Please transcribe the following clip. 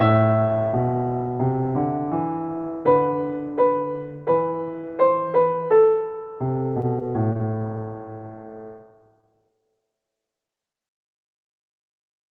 (no speech)